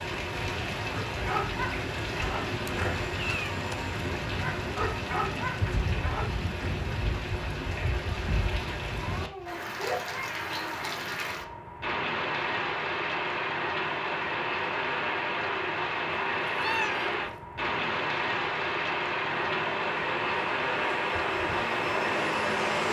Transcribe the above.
(no speech)